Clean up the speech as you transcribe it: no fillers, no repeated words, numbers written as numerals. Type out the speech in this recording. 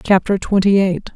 Chapter 28.